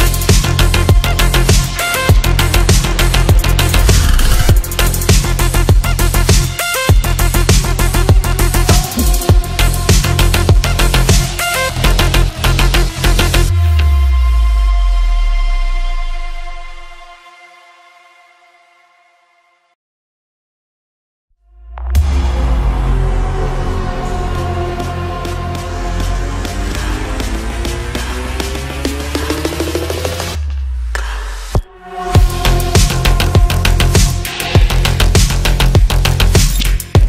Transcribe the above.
(no speech)